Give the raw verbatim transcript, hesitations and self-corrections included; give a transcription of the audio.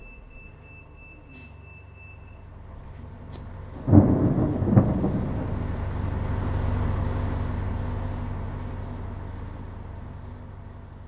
(no speech)